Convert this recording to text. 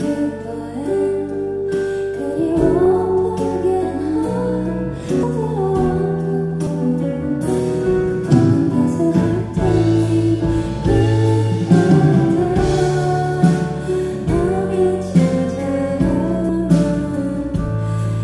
(no speech)